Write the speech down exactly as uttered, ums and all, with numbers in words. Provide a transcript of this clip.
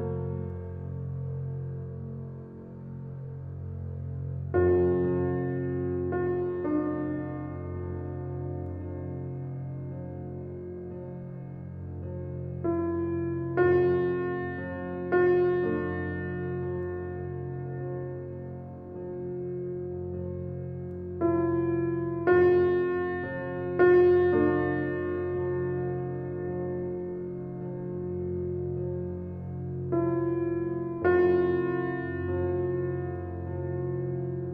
(no speech)